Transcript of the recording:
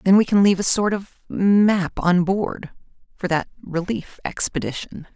then we can leave a sort of map on board for that relief expedition.